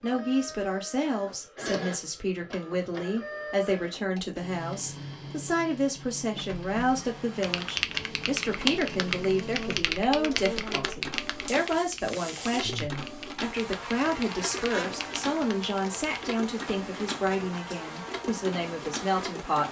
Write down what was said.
"No geese but ourselves," said Mrs. Peterkin wittily, as they returned to the house. The sight of this procession roused up the village. Mr. Peterkin believed there could be no difficulty. There was but one question. After the crowd had dispersed, Solomon John sat down to think of his writing again. (Was the name of his melting pot,